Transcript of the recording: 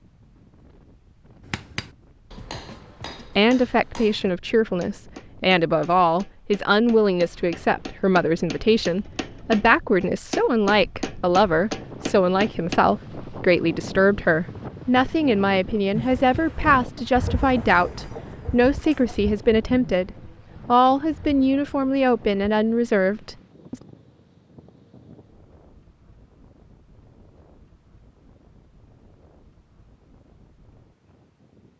and affectation of cheerfulness, and above all, his unwillingness to accept her mother's invitation, a backwardness so unlike a lover, so unlike himself, greatly disturbed her. Nothing, in my opinion, has ever passed to justify doubt. No secrecy has been attempted. All has been uniformly open and unreserved.